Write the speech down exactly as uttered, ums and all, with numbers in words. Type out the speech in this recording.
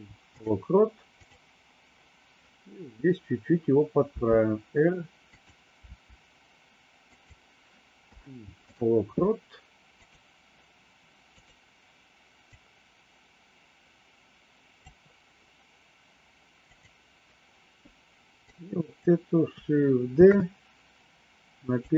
локрот. Здесь чуть-чуть его подправим. R. Локрот. И вот эту Shift D.